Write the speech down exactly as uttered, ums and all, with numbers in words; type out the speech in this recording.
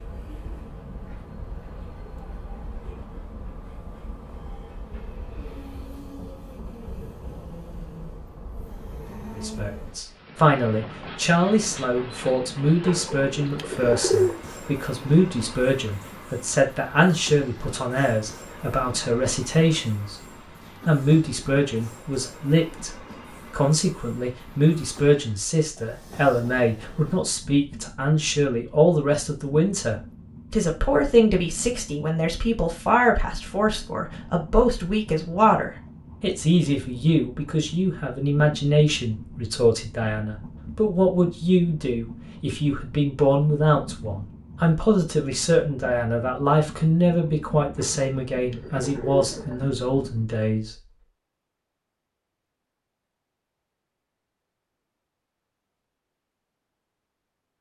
Finally, Charlie Sloane fought Moody Spurgeon McPherson because Moody Spurgeon had said that Anne Shirley put on airs about her recitations, and Moody Spurgeon was licked. Consequently, Moody Spurgeon's sister, Ella May, would not speak to Anne Shirley all the rest of the winter. "'Tis a poor thing to be sixty when there's people far past fourscore, a boast weak as water." "It's easy for you because you have an imagination," retorted Diana. "But what would you do if you had been born without one?" "I'm positively certain, Diana, that life can never be quite the same again as it was in those olden days."